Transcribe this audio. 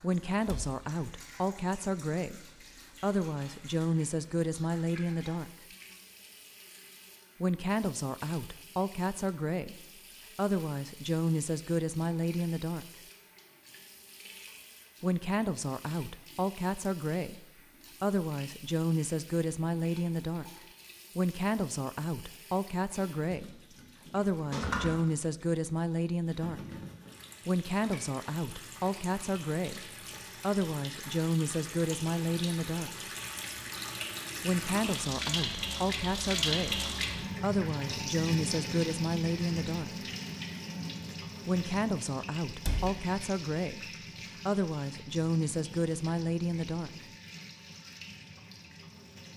When candles are out, all cats are grey. Otherwise, Joan is as good as my lady in the dark. When candles are out, all cats are grey. Otherwise, Joan is as good as my lady in the dark. When candles are out, all cats are grey. Otherwise, Joan is as good as my lady in the dark. When candles are out, all cats are grey. Otherwise, Joan is as good as my lady in the dark. When candles are out, all cats are grey. Otherwise, Joan is as good as my lady in the dark. When candles are out, all cats are grey. Otherwise, Joan is as good as my lady in the dark. When candles are out, all cats are grey. Otherwise, Joan is as good as my lady in the dark.